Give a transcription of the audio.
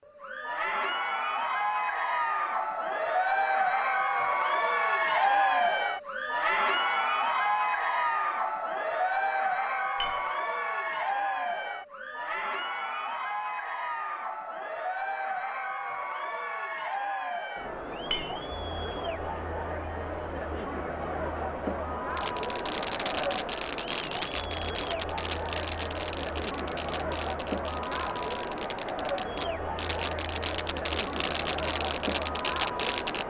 (no speech)